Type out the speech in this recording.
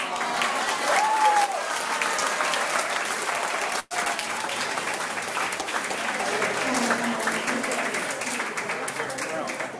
(no speech)